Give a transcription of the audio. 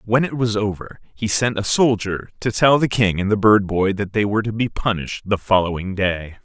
When it was over, he sent a soldier to tell the king and the bird boy that they were to be punished the following day.